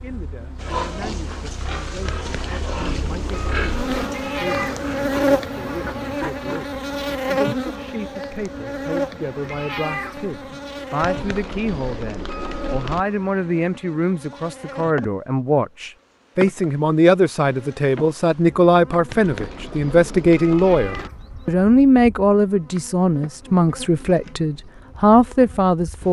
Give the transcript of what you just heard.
in the desk and manuscript a sheet of paper held together by a glass pin. Spy through the keyhole then, or hide in one of the empty rooms across the corridor and watch. Facing him on the other side of the table sat Nikolai Parfenovich, the investigating lawyer. It would only make Oliver dishonest, monks reflected. Half their father's